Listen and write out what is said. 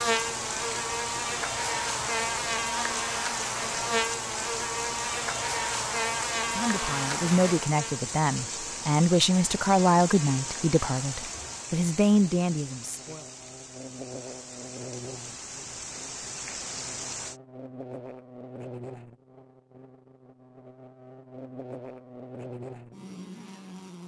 On the pilot, with nobody connected with them, and wishing Mr. Carlyle good night, he departed, with his vain dandyism spoiled.